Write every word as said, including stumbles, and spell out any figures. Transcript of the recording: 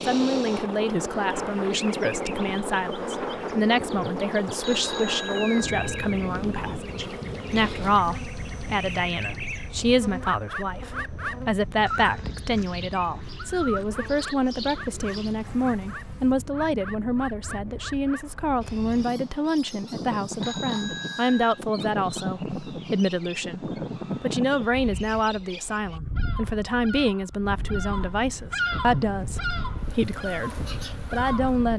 Suddenly, Link had laid his clasp on Lucian's wrist to command silence. In the next moment, they heard the swish-swish of a woman's dress coming along the passage. And after all, added Diana, she is my father's wife. As if that fact extenuated all. Sylvia was the first one at the breakfast table the next morning, and was delighted when her mother said that she and Missus Carleton were invited to luncheon at the house of a friend. I am doubtful of that also, admitted Lucian. But you know Vrain is now out of the asylum, and for the time being has been left to his own devices. I does, he declared, but I don't let